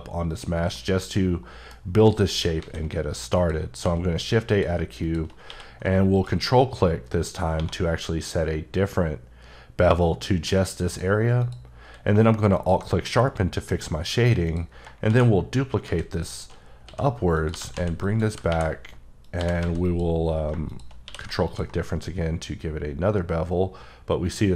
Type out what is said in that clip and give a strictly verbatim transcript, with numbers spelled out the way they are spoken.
on this mesh just to build this shape and get us started. So I'm going to Shift A, add a cube, and we'll control click this time to actually set a different bevel to just this area. And then I'm going to Alt click sharpen to fix my shading, and then we'll duplicate this upwards and bring this back, and we will um, control click difference again to give it another bevel, but we see